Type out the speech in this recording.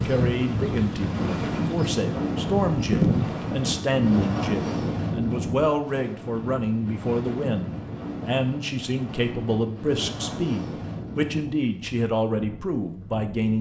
carried the empty boat, foresail, storm jib, and standing jib, and was well rigged for running before the wind; and she seemed capable of brisk speed, which indeed she had already proved by gaining